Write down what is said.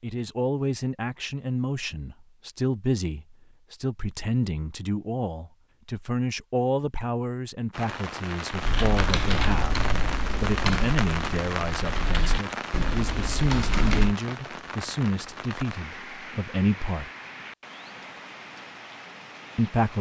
It is always in action and motion, still busy, still pretending to do all, to furnish all the powers and faculties with all that they have. But if an enemy dare rise up against it, it is the soonest endangered, the soonest defeated, of any part.